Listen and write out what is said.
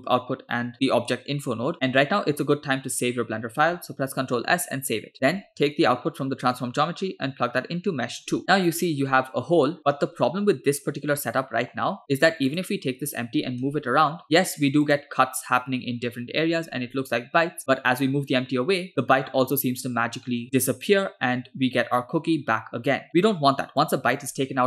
output and the object info node. And right now it's a good time to save your Blender file. So press Ctrl S and save it. Then take the output from the transform geometry and plug that into mesh 2. Now you see you have a hole, but the problem with this particular setup right now is that even if we take this empty and move it around, yes, we do get cuts happening in different areas and it looks like bites, but as we move the empty away, the bite also seems to magically disappear and we get our cookie back again. We don't want that. Once a bite is taken out